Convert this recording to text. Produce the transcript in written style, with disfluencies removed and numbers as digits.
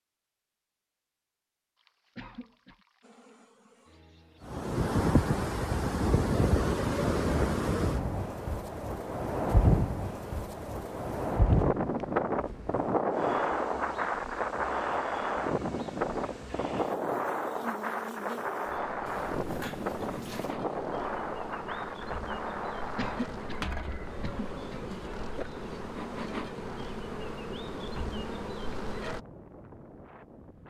(no speech)